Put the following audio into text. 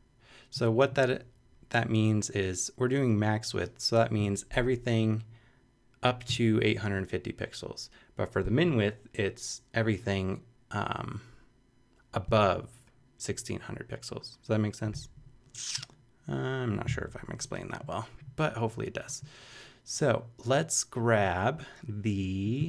So what that means is we're doing max width. So that means everything up to 850 pixels. But for the min width, it's everything above 1600 pixels. Does that make sense? I'm not sure if I'm explaining that well, but hopefully it does. So let's grab the